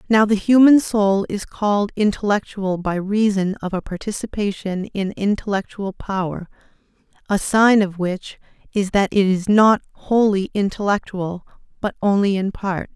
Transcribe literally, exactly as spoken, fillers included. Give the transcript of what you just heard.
Now, the human soul is called intellectual by reason of a participation in intellectual power, a sign of which is that it is not wholly intellectual, but only in part.